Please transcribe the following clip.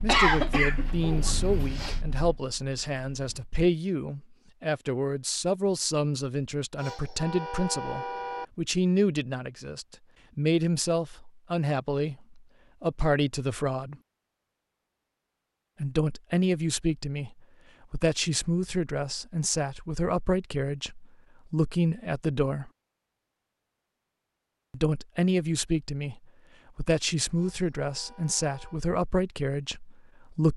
Mr. Wickfield, being so weak and helpless in his hands as to pay you, afterwards, several sums of interest on a pretended principal, which he knew did not exist, made himself, unhappily, a party to the fraud. And don't any of you speak to me. With that she smoothed her dress and sat with her upright carriage, looking at the door. Don't any of you speak to me. With that she smoothed her dress and sat with her upright carriage,